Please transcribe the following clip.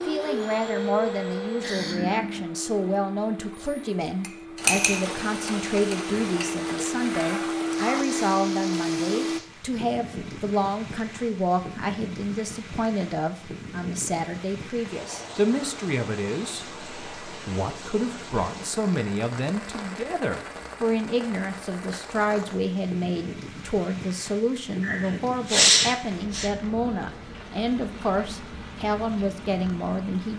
feeling rather more than the usual reaction so well known to clergymen after the concentrated duties of the Sunday, I resolved on Monday to have the long country walk I had been disappointed of on the Saturday previous. The mystery of it is, what could have brought so many of them together? For in ignorance of the strides we had made toward the solution of the horrible happenings at Mona, and of course, Helen was getting more than he